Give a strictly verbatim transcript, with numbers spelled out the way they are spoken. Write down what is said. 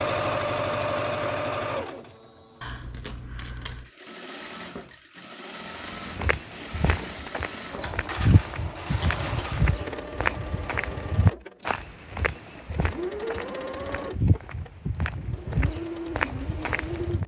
(no speech)